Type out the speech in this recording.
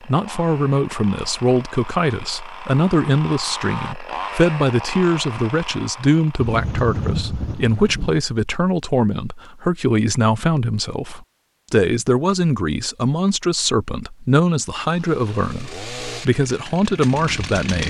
Not far remote from this rolled Cocytus, another endless stream, fed by the tears of the wretches doomed to black Tartarus, in which place of eternal torment Hercules now found himself. Days there was in Greece a monstrous serpent known as the Hydra of Lerna, because it haunted a marsh of that name